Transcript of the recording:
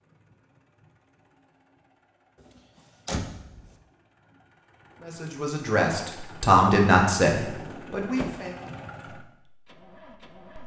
The message was addressed. Tom did not say, but we